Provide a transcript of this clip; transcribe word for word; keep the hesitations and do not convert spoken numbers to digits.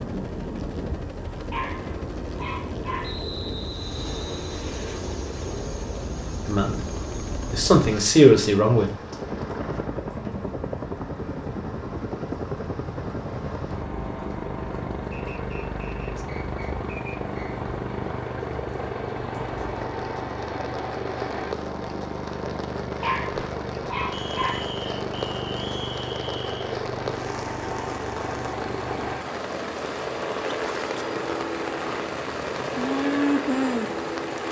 Man, there's something seriously wrong with it.